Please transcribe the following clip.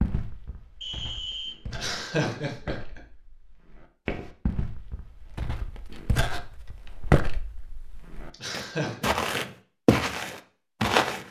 (no speech)